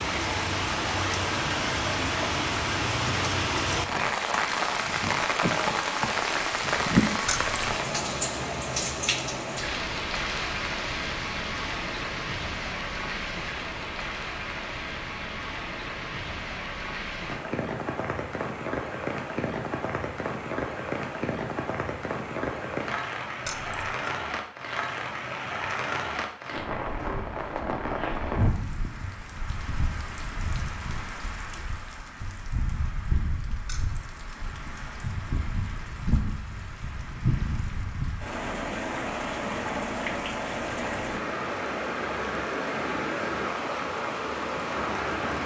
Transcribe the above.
(no speech)